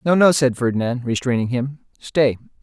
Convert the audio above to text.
No, no, said Ferdinand, restraining him. Stay.